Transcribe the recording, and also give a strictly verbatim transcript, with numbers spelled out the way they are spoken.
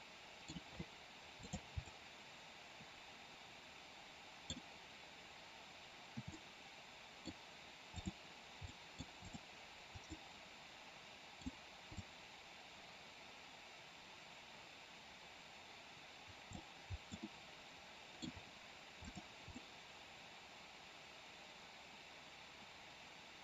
(no speech)